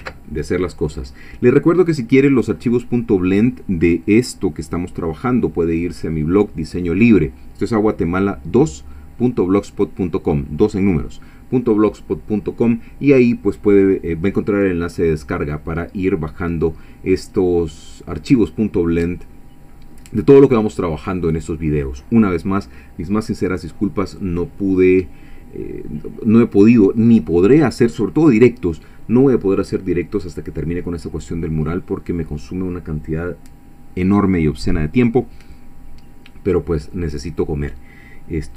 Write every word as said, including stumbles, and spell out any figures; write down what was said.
de hacer las cosas. Les recuerdo que si quieren los archivos .blend de esto que estamos trabajando, puede irse a mi blog Diseño Libre. Esto es a guatemala dos punto blogspot punto com, dos en números, .blogspot punto com, y ahí pues puede, eh, va a encontrar el enlace de descarga para ir bajando estos archivos .blend de todo lo que vamos trabajando en estos videos. Una vez más, mis más sinceras disculpas, no pude, eh, no he podido, ni podré hacer, sobre todo directos, no voy a poder hacer directos hasta que termine con esta cuestión del mural, porque me consume una cantidad enorme y obscena de tiempo, pero pues necesito comer. Esto